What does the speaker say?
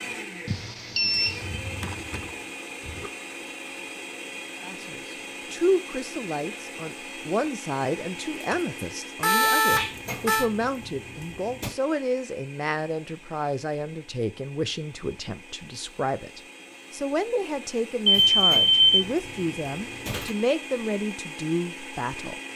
2 chrysolites on one side and 2 amethysts on the other, which were mounted in gold. So it is a mad enterprise I undertake in wishing to attempt to describe it. So when they had taken their charge, they withdrew them to make them ready to do battle.